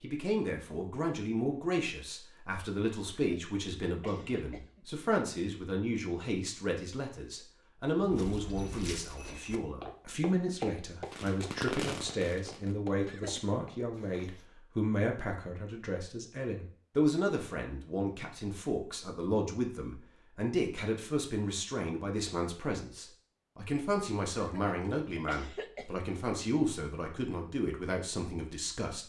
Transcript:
He became therefore gradually more gracious after the little speech which has been above given. Sir Francis, with unusual haste, read his letters, and among them was one from Miss Altifiorla. A few minutes later, I was tripping upstairs in the wake of a smart young maid whom Mayor Packard had addressed as Ellen. There was another friend, one Captain Fawkes, at the lodge with them, and Dick had at first been restrained by this man's presence. I can fancy myself marrying an ugly man, but I can fancy also that I could not do it without something of disgust.